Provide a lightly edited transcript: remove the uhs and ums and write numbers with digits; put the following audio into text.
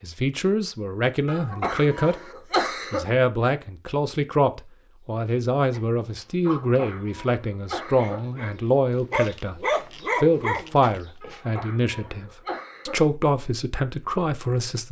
His features were regular and clear-cut, his hair black and closely cropped, while his eyes were of a steel gray, reflecting a strong and loyal character, filled with fire and initiative. Choked off his attempted cry for assistance.